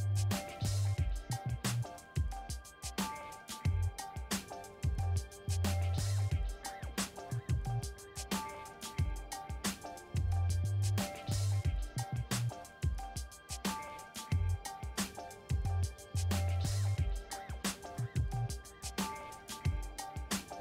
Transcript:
(no speech)